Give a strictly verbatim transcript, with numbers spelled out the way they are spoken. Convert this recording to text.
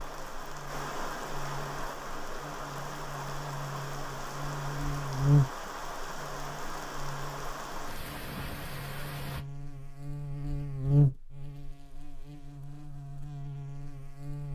(no speech)